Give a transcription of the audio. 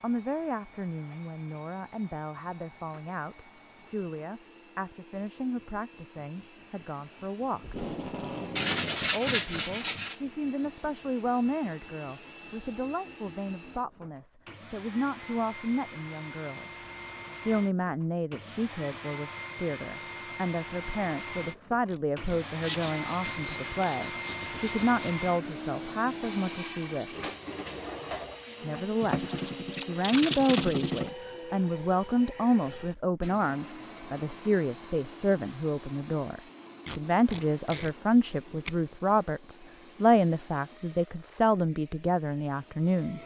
On the very afternoon when Nora and Belle had their falling out, Julia, after finishing her practicing, had gone for a walk. To older people she seemed an especially well-mannered girl, with a delightful vein of thoughtfulness that was not too often met in young girls. The only matinee that she cared for was the theatre, and as her parents were decidedly opposed to her going often to the play, she could not indulge herself half as much as she wished. Nevertheless, she rang the bell bravely, and was welcomed almost with open arms by the serious-faced servant who opened the door. The advantages of her friendship with Ruth Roberts lay in the fact that they could seldom be together in the afternoons.